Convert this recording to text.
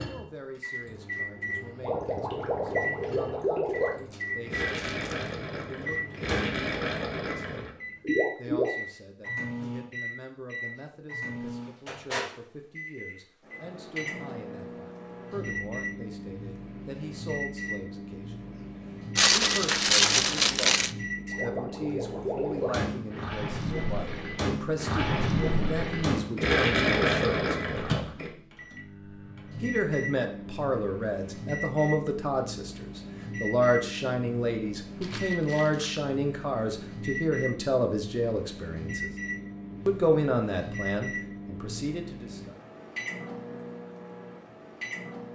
No very serious charges were made against Casey, and on the contrary, they said that he had been looking for money for a private study. They also said that he had been a member of the Methodist Episcopal Church for 50 years and stood high in that body. Furthermore, they stated that he sold slaves occasionally. In the first place, it was low. Its devotees were wholly lacking in the graces of life, in prestige, and that ease which ordinary servants could afford. Peter had met parlor Reds at the home of the Todd sisters, the large shining ladies who came in large shining cars to hear him tell of his jail experiences. He would go in on that plan and proceeded to discuss.